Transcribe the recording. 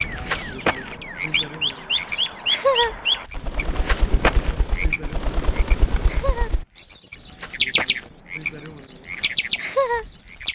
(no speech)